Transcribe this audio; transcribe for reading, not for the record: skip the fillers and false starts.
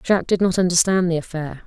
Jacques did not understand the affair.